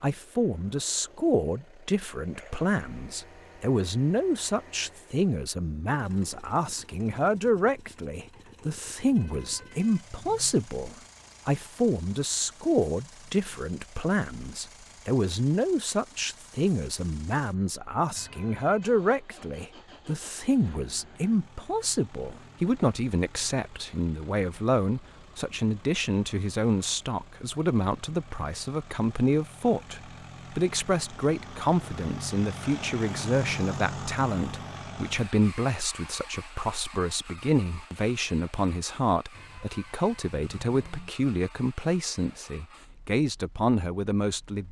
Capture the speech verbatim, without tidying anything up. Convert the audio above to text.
I formed a score different plans. There was no such thing as a man's asking her directly. The thing was impossible. I formed a score different plans. There was no such thing as a man's asking her directly. The thing was impossible. He would not even accept, in the way of loan, such an addition to his own stock as would amount to the price of a company of foot, but expressed great confidence in the future exertion of that talent which had been blessed with such a prosperous beginning, ovation upon his heart, that he cultivated her with peculiar complacency, gazed upon her with a most